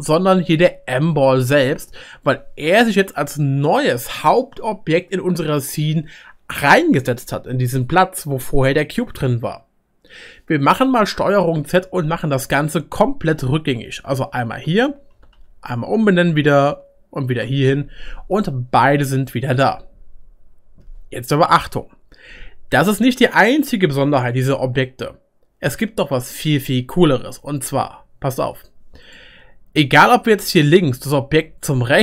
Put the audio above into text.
sondern hier der Amber selbst, weil er sich jetzt als neues Hauptobjekt in unserer Scene reingesetzt hat, in diesen Platz, wo vorher der Cube drin war. Wir machen mal Steuerung Z und machen das Ganze komplett rückgängig. Also einmal hier, einmal umbenennen wieder und wieder hierhin und beide sind wieder da. Jetzt aber Achtung, das ist nicht die einzige Besonderheit dieser Objekte. Es gibt noch was viel, viel cooleres und zwar, passt auf, egal ob wir jetzt hier links das Objekt zum rechten